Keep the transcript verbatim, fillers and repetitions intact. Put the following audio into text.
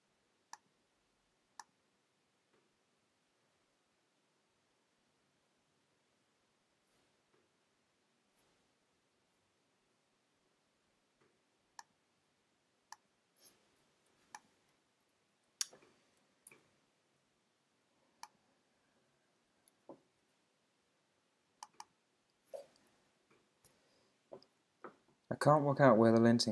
I can't work out where the linting